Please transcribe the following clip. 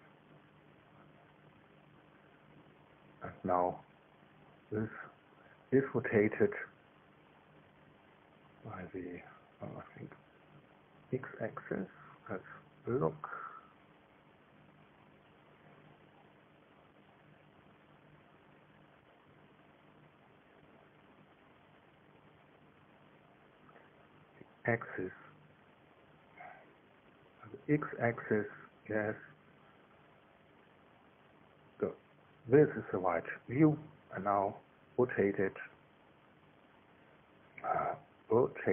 And now this is rotated by the, I think, x-axis. Let's look. The axis, the x-axis, yes. So this is the right view, and now rotate it.